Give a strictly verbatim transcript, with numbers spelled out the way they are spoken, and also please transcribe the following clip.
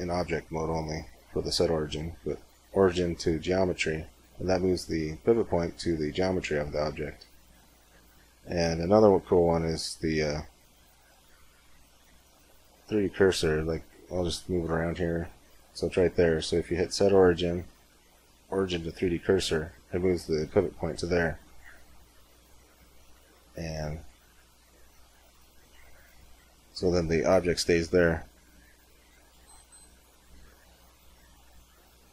in object mode only for the set origin, but origin to geometry, and that moves the pivot point to the geometry of the object. And another cool one is the uh, three D cursor. Like, I'll just move it around here, so it's right there. So if you hit set origin, origin to three D cursor, it moves the pivot point to there. And so then the object stays there.